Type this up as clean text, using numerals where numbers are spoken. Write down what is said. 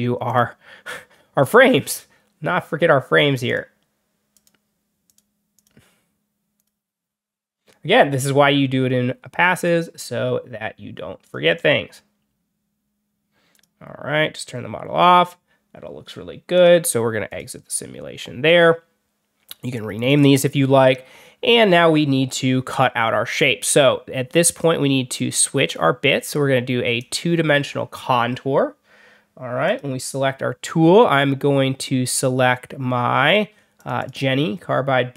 do our frames. Not forget our frames here. Again, this is why you do it in passes, so that you don't forget things. All right, just turn the model off. That all looks really good. So we're going to exit the simulation there. You can rename these if you like. And now we need to cut out our shape. So at this point, we need to switch our bits. So we're going to do a 2-dimensional contour. All right, when we select our tool, I'm going to select my Jenny carbide